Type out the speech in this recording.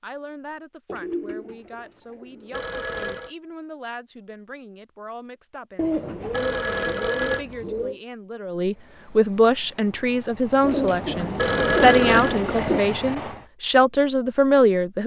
I learned that at the front, where we got so we'd yuck the food, even when the lads who'd been bringing it were all mixed up in it, figuratively and literally, with bush and trees of his own selection, setting out in cultivation, shelters of the familiar, the